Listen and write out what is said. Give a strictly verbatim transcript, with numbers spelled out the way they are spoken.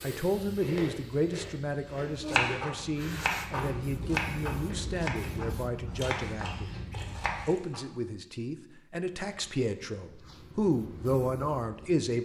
I told him that he was the greatest dramatic artist I had ever seen, and that he had given me a new standard whereby to judge an acting. Opens it with his teeth and attacks Pietro, who, though unarmed, is able